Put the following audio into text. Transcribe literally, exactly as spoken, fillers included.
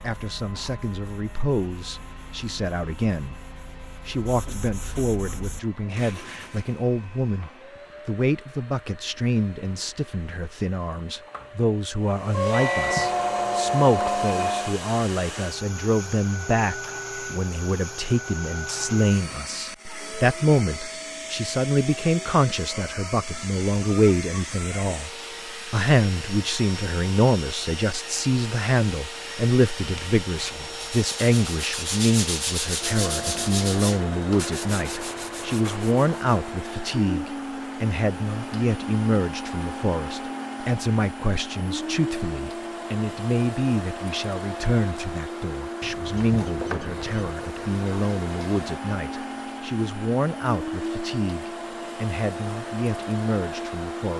After some seconds of repose, she set out again. She walked bent forward with drooping head, like an old woman. The weight of the bucket strained and stiffened her thin arms. Those who are unlike us smote those who are like us and drove them back when they would have taken and slain us. That moment, she suddenly became conscious that her bucket no longer weighed anything at all. A hand, which seemed to her enormous, had just seized the handle and lifted it vigorously. This anguish was mingled with her terror at being alone in the woods at night. She was worn out with fatigue, and had not yet emerged from the forest. Answer my questions truthfully, and it may be that we shall return to that door. She was mingled with her terror at being alone in the woods at night. She was worn out with fatigue, and had not yet emerged from the forest.